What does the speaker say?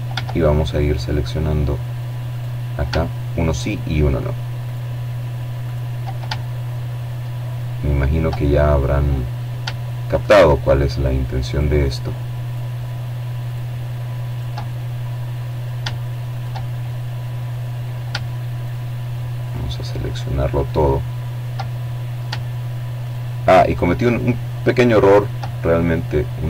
y vamos a ir seleccionando acá uno sí y uno no. Me imagino que ya habrán captado cuál es la intención de esto. Vamos a seleccionarlo todo. Y cometí un pequeño error, realmente